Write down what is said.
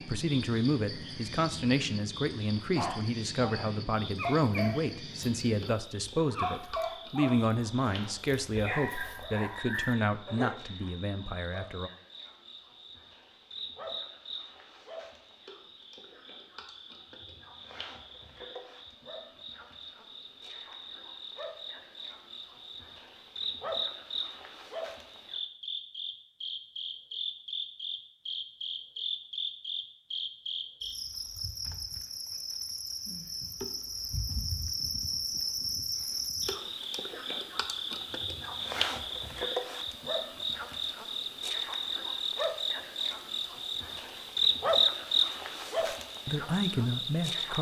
Proceeding to remove it, his consternation is greatly increased when he discovered how the body had grown in weight since he had thus disposed of it, leaving on his mind scarcely a hope that it could turn out not to be a vampire after all. I cannot match